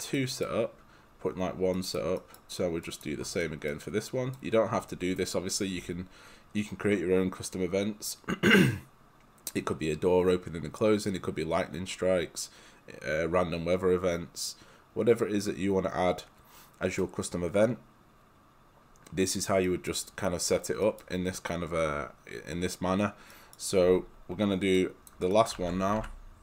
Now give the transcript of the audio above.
2 set up, put like 1 set up. So we'll just do the same again for this one. You don't have to do this, obviously. You can create your own custom events. It could be a door opening and closing, it could be lightning strikes, random weather events, whatever it is that you want to add as your custom event. This is how you would just kind of set it up in this kind of in this manner. So we're going to do the last one now.